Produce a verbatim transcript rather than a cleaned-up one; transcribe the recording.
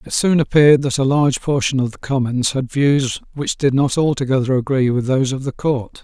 It soon appeared that a large portion of the Commons had views which did not altogether agree with those of the court.